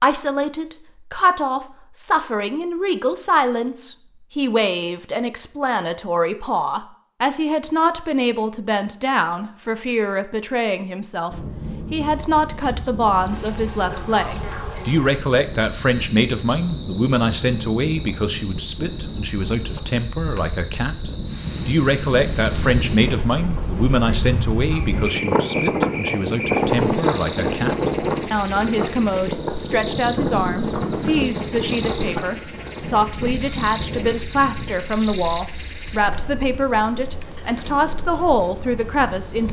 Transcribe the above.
isolated, cut off, suffering in regal silence. He waved an explanatory paw. As he had not been able to bend down for fear of betraying himself, he had not cut the bonds of his left leg. Do you recollect that French maid of mine, the woman I sent away because she would spit when she was out of temper like a cat? Do you recollect that French maid of mine, the woman I sent away because she would spit when she was out of temper like a cat? Down on his commode, stretched out his arm, seized the sheet of paper, softly detached a bit of plaster from the wall, wrapped the paper round it, and tossed the whole through the crevice into